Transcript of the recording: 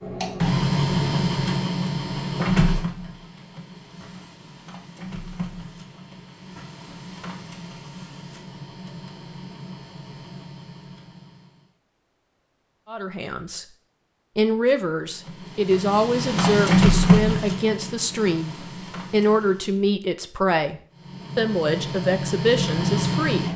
Water hounds. In rivers, it is always observed to swim against the stream in order to meet its prey. Assemblage of exhibitions is free.